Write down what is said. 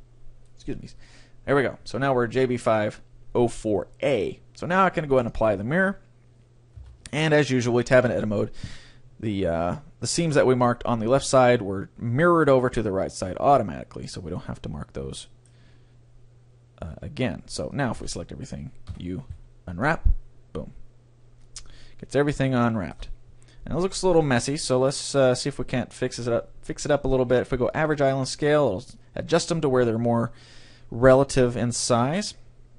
Excuse me. There we go. So now we're JB504A. So now I can go ahead and apply the mirror. And as usual, we tab in edit mode. The seams that we marked on the left side were mirrored over to the right side automatically, so we don't have to mark those again. So now if we select everything, you unwrap, boom. Gets everything unwrapped. And it looks a little messy, so let's see if we can't fix it up a little bit. If we go average island scale, it'll adjust them to where they're more relative in size.